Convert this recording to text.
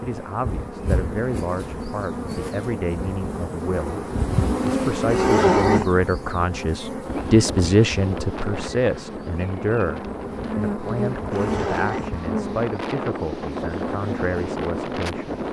It is obvious that a very large part of the everyday meaning of will is precisely the deliberate or conscious disposition to persist and endure in a planned course of action in spite of difficulties and contrary solicitation.